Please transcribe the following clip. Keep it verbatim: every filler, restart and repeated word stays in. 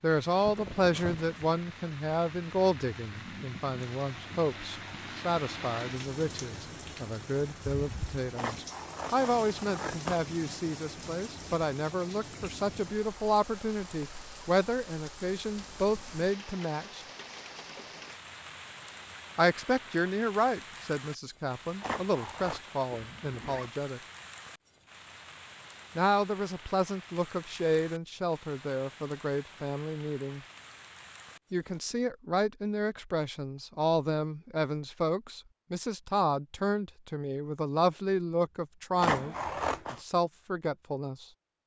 There is all the pleasure that one can have in gold digging in finding one's hopes satisfied in the riches of a good bill of potatoes. I have always meant to have you see this place, but I never looked for such a beautiful opportunity. Weather and occasion both made to match." "I expect you're near right," said Missus Kaplan, a little crestfallen and apologetic. Now there was a pleasant look of shade and shelter there for the great family meeting. You can see it right in their expressions, all them Evans folks. Missus Todd turned to me with a lovely look of triumph and self-forgetfulness.